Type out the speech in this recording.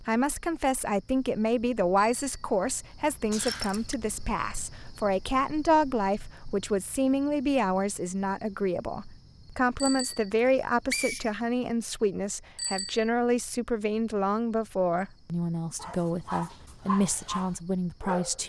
I must confess I think it may be the wisest course as things have come to this pass, for a cat and dog life which would seemingly be ours is not agreeable. Compliments the very opposite to honey and sweetness have generally supervened long before. Anyone else to go with her and miss the chance of winning the prize too.